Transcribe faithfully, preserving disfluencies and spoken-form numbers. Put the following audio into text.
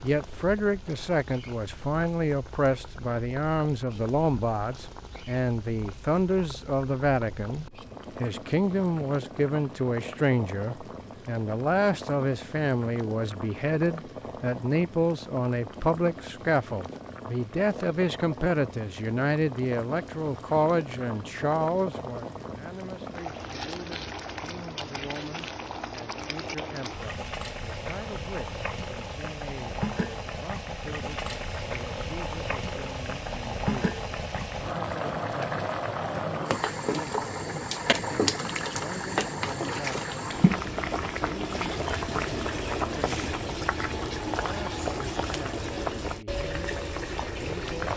Yet Frederick the Second was finally oppressed by the arms of the Lombards and the thunders of the Vatican; his kingdom was given to a stranger, and the last of his family was beheaded at Naples on a public scaffold. The death of his competitors united the Electoral College, and Charles was unanimously saluted King of the Romans and future emperor, a title which has been a consecrated to the Caesars of Germany and Greece. London was the capital. England was given to a stranger, and the last of his family was beheaded at Naples